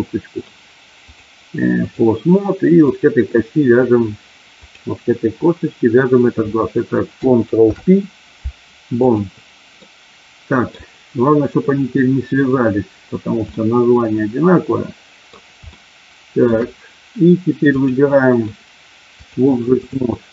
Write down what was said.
косточку по смот, и вот к этой кости вяжем, вот к этой косточке вяжем этот глаз. Это Ctrl-P, Bond. Так, главное, чтобы они теперь не связались, потому что название одинаковое. Так, и теперь выбираем в Object Mode